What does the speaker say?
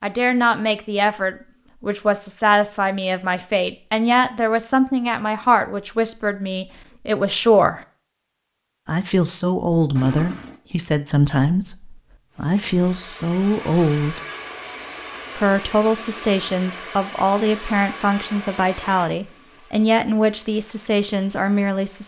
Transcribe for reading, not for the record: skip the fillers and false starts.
I dared not make the effort which was to satisfy me of my fate, and yet there was something at my heart which whispered me it was sure. "I feel so old, Mother," he said sometimes. "I feel so old." Her total cessations of all the apparent functions of vitality, and yet in which these cessations are merely